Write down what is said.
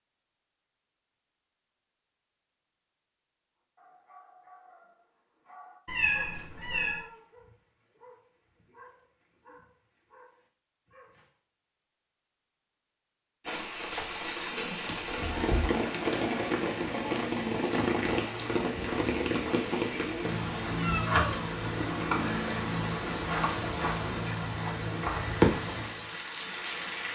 (no speech)